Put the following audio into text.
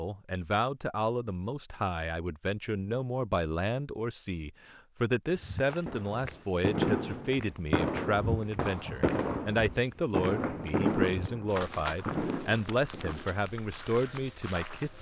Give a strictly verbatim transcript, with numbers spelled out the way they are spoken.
and vowed to Allah the Most High I would venture no more by land or sea, for that this seventh and last voyage had surfeited me of travel and adventure. And I thanked the Lord, be he praised and glorified, and blessed him for having restored me to my kith